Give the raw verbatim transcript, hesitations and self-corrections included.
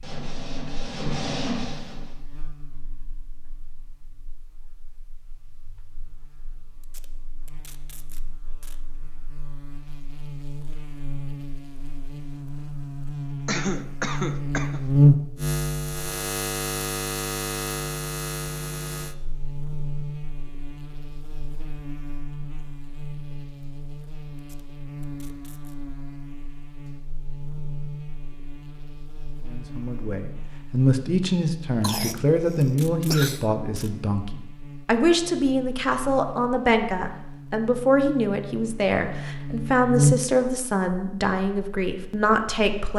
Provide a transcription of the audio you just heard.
And must each in his turn declare that the mule he has bought is a donkey. I wished to be in the castle on the Benga, and before he knew it he was there, and found the sister of the sun dying of grief. Not take place.